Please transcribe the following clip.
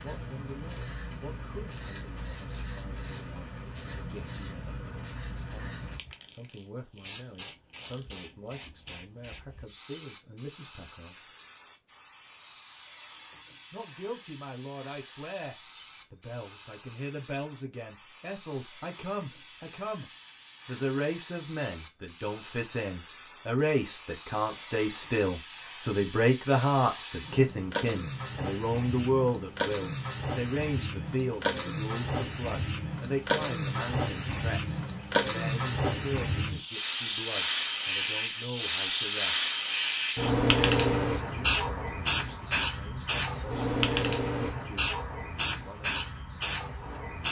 What wonderment, what could wonderment and surprise be like? Yes, you know that was something worth my knowing, something which might explain Mayor Packard's feelings and Mrs. Packard. Not guilty, my lord, I swear. The bells, I can hear the bells again. Ethel, I come. There's a race of men that don't fit in, a race that can't stay still. So they break the hearts of kith and kin, they roam the world at will. They range the field and they rule the flood, and they climb the mountain's crest. Their ends are filled with the gypsy blood, and they don't know how to rest.